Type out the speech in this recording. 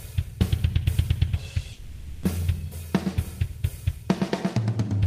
(no speech)